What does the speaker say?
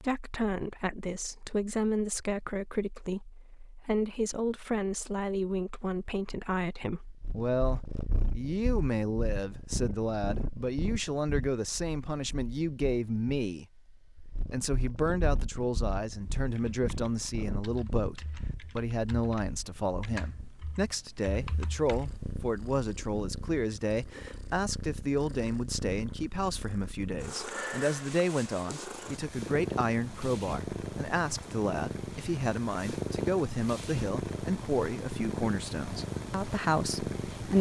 Jack turned at this to examine the Scarecrow critically, and his old friend slyly winked one painted eye at him. "Well, you may live," said the lad, "but you shall undergo the same punishment you gave me." And so he burned out the Troll's eyes and turned him adrift on the sea in a little boat, but he had no lions to follow him. Next day, the Troll, for it was a Troll as clear as day, asked if the old dame would stay and keep house for him a few days, and as the day went on, he took a great iron crowbar and asked the lad if he had a mind to go with him up the hill and quarry a few cornerstones. About the house,